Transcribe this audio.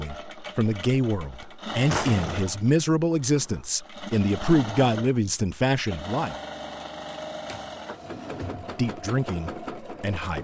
from the gay world and in his miserable existence in the approved Guy Livingston fashion of life, deep drinking, and high